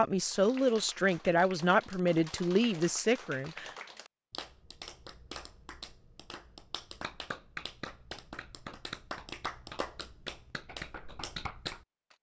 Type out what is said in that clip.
me so little strength that I was not permitted to leave the sick room.